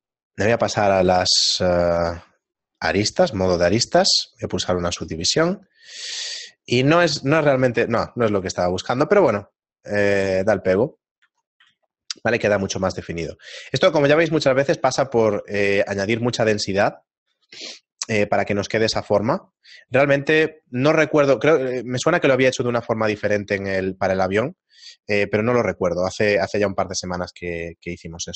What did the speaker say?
Me voy a pasar a las aristas, modo de aristas. Voy a pulsar una subdivisión. Y no es realmente, no es lo que estaba buscando, pero bueno, da el pego. Vale, queda mucho más definido. Esto, como ya veis, muchas veces pasa por añadir mucha densidad para que nos quede esa forma. Realmente no recuerdo, me suena que lo había hecho de una forma diferente para el avión, pero no lo recuerdo. Hace ya un par de semanas que hicimos eso.